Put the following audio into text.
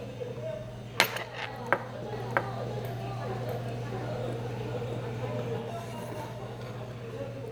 (no speech)